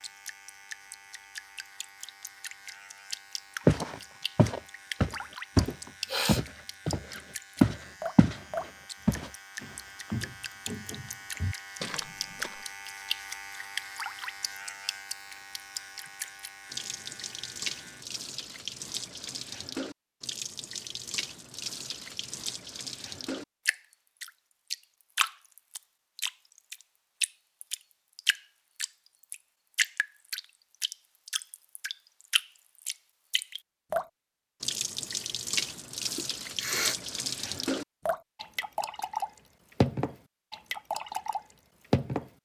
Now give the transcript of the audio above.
(no speech)